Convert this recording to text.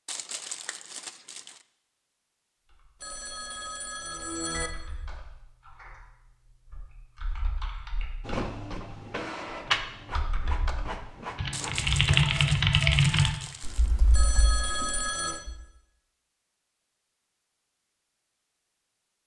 (no speech)